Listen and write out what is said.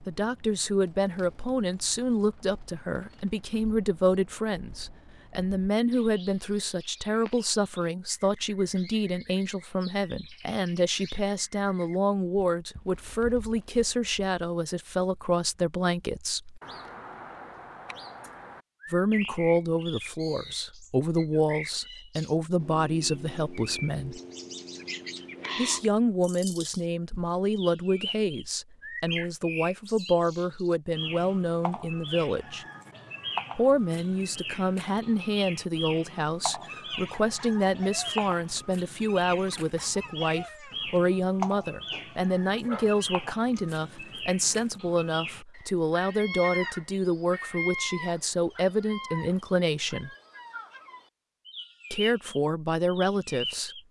The doctors who had been her opponents soon looked up to her and became her devoted friends, and the men who had been through such terrible sufferings thought she was indeed an angel from heaven, and as she passed down the long wards, would furtively kiss her shadow as it fell across their blankets. Vermin crawled over the floors, over the walls, and over the bodies of the helpless men. This young woman was named Molly Ludwig Hayes, and was the wife of a barber who had been well known in the village. Poor men used to come hat in hand to the old house, requesting that Miss Florence spend a few hours with a sick wife or a young mother, and the Nightingales were kind enough and sensible enough to allow their daughter to do the work for which she had so evident an inclination. Cared for by their relatives.